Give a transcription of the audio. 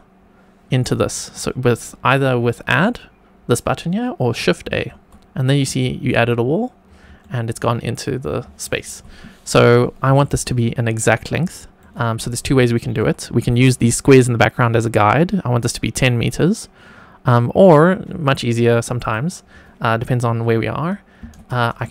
into this. So with add, this button here, or Shift A. And then you see you added a wall and it's gone into the space. So I want this to be an exact length. So there's two ways we can do it. We can use these squares in the background as a guide. I want this to be 10 meters. Or much easier sometimes, depends on where we are. I